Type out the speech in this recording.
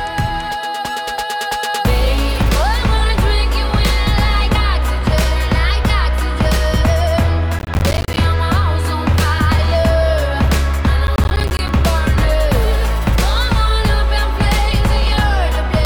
(no speech)